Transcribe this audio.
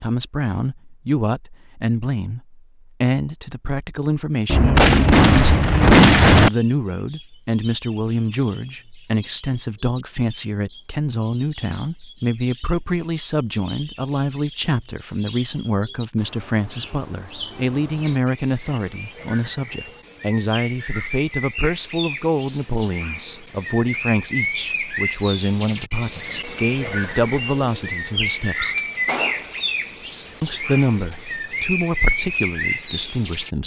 Thomas Brown, Youatt, and Blaine, and to the practical information of the New Road, and Mr. William George, an extensive dog fancier at Kensal Newtown, may be appropriately subjoined a lively chapter from the recent work of Mr. Francis Butler, a leading American authority on the subject. Anxiety for the fate of a purse full of gold napoleons, of 40 francs each, which was in one of the pockets, gave redoubled velocity to his steps. Amongst the number, 2 more particularly distinguished themselves.